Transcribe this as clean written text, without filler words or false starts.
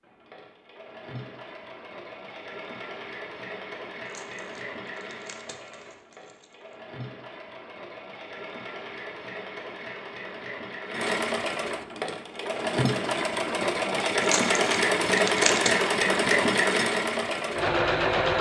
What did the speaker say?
(no speech)